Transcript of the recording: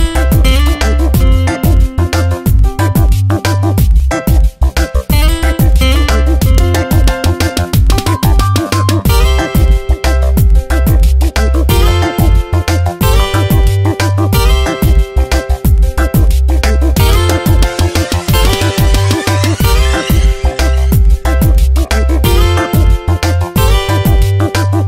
(no speech)